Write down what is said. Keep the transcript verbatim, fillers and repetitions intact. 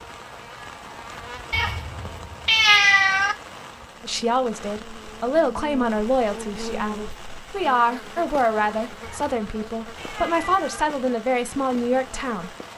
She always did. A little claim on our loyalty, she added. We are, or were rather, Southern people, but my father settled in a very small New York town.